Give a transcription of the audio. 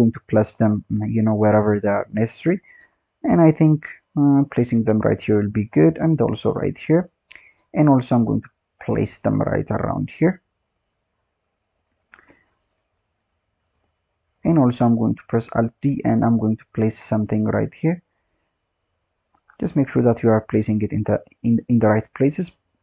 going to place them, wherever they are necessary. And I think placing them right here will be good, and also right here. And also I'm going to place them right around here. And also I'm going to press Alt-D, and I'm going to place something right here. Just make sure that you are placing it in the right places.